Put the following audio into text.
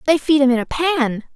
They feed him in a pan.